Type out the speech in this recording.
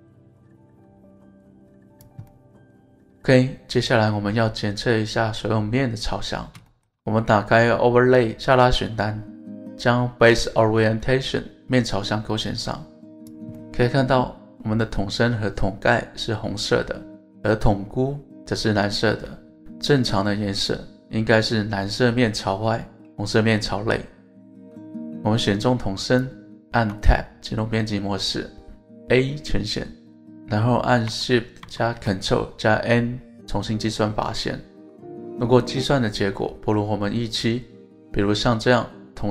OK， 接下来我们要检测一下所有面的朝向。我们打开 Overlay 下拉选单，将 Base Orientation 面朝向勾选上。可以看到我们的筒身和筒盖是红色的，而筒箍则是蓝色的。正常的颜色应该是蓝色面朝外，红色面朝内。我们选中筒身，按 Tab 进入编辑模式 ，A 全选，然后按 Shift 加 Ctrl 加 N 重新计算拔线。如果计算的结果不如我们预期，比如像这样，